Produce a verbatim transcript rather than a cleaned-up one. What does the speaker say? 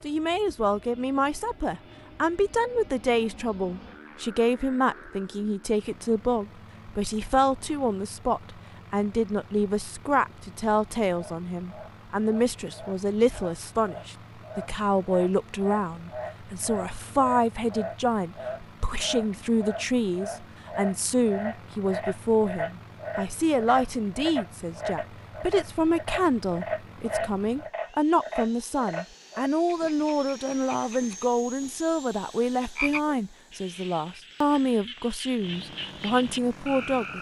So you may as well give me my supper, and be done with the day's trouble." She gave him Mac, thinking he'd take it to the bog, but he fell to on the spot, and did not leave a scrap to tell tales on him, and the mistress was a little astonished. The cowboy looked around, and saw a five-headed giant pushing through the trees, and soon he was before him. "I see a light indeed," says Jack, "but it's from a candle it's coming, and not from the sun." "And all the Lord of Dunlavin's gold and silver that we left behind," says the last. "An army of gossoons were hunting a poor dog with